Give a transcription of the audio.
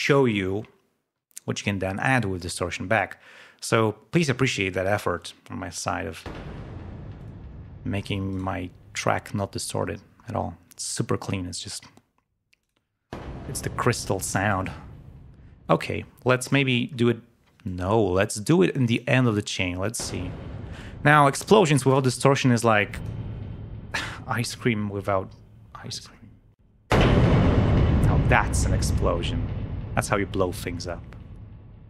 show you what you can then add with distortion back. So please appreciate that effort on my side of making my track not distorted at all. It's super clean. It's the crystal sound. Okay, let's maybe do it. No, let's do it in the end of the chain. Let's see. Now, explosions without distortion is like ice cream without ice cream. Now that's an explosion. That's how you blow things up.